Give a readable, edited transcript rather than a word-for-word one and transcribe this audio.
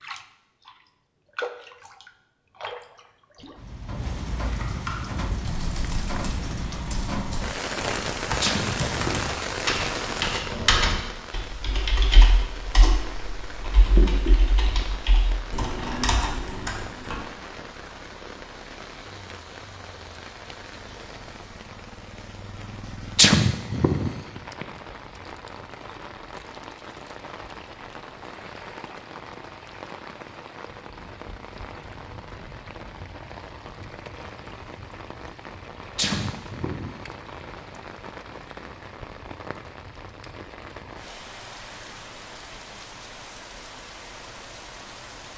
(no speech)